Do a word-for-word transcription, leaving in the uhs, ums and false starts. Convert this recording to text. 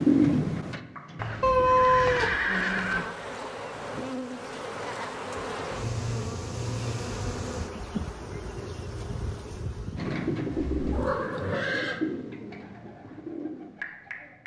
(no speech)